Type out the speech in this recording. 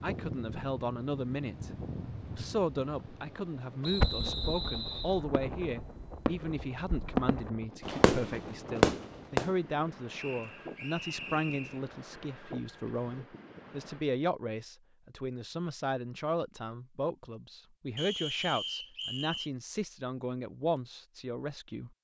I couldn't have held on another minute. So done up, I couldn't have moved or spoken all the way here, even if he hadn't commanded me to keep perfectly still. They hurried down to the shore, and Natty sprang into the little skiff he used for rowing. There's to be a yacht race between the Summerside and Charlottetown boat clubs. We heard your shouts, and Natty insisted on going at once to your rescue.